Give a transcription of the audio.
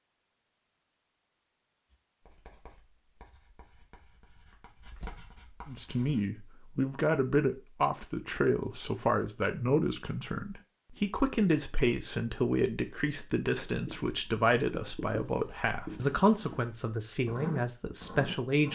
To me, we've got a bit off the trail so far as that note is concerned. He quickened his pace until we had decreased the distance which divided us by about half. As a consequence of this feeling, as the special agent